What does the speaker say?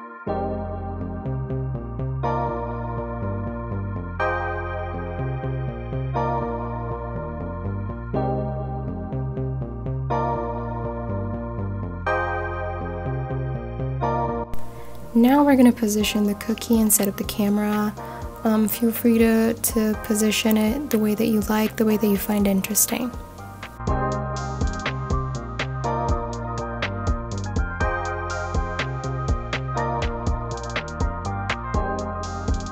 Now we're going to position the cookie and set up the camera. Feel free to position it the way that you like, the way that you find interesting.